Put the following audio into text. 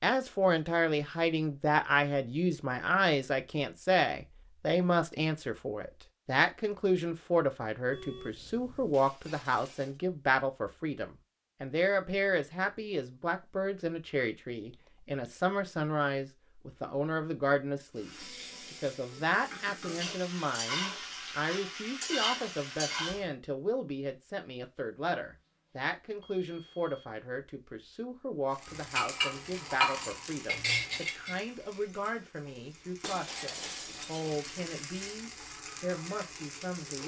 As for entirely hiding that I had used my eyes, I can't say. They must answer for it. That conclusion fortified her to pursue her walk to the house and give battle for freedom. And there appear as happy as blackbirds in a cherry tree in a summer sunrise with the owner of the garden asleep. Because of that apprehension of mine, I refused the office of best man till Willoughby had sent me a third letter. That conclusion fortified her to pursue her walk to the house and give battle for freedom. The kind of regard for me through Crossjay. Oh, can it be? There must be some